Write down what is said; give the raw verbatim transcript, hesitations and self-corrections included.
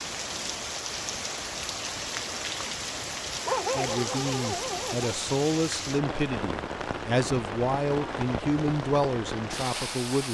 Had redeemed at a soulless limpidity, as of wild, inhuman dwellers in tropical woodlands.